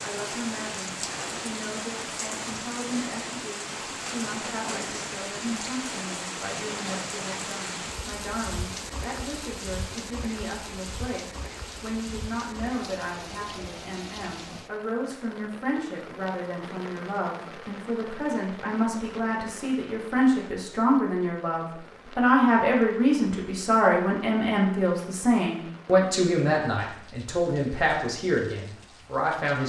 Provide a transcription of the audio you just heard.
I love her madly. You know that it stands intelligent effigy. You must have like to show that in something by doing what you have done. My darling, that wish of yours to give me up to a slave, when you did not know that I was happy with M.M., arose from your friendship rather than from your love, and for the present I must be glad to see that your friendship is stronger than your love. But I have every reason to be sorry when M.M. feels the same. Went to him that night, and told him Pat was here again, for I found his